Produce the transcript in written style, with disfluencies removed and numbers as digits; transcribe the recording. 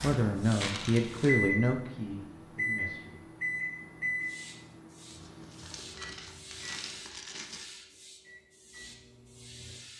Whether or no, he had clearly no key of mystery.